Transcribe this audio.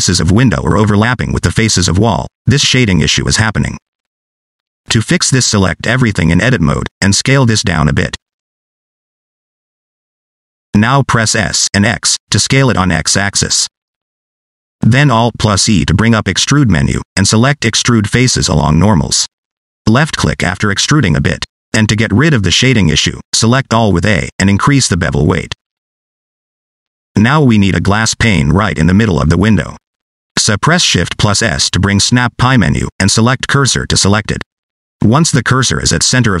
faces of window are overlapping with the faces of wall, this shading issue is happening. To fix this, select everything in edit mode, and scale this down a bit. Now press S and X to scale it on X-axis. Then Alt+E to bring up Extrude menu, and select Extrude Faces along normals. Left-click after extruding a bit, and to get rid of the shading issue, select All with A and increase the bevel weight. Now we need a glass pane right in the middle of the window. So press Shift+S to bring Snap Pie menu, and select Cursor to select it. Once the cursor is at center of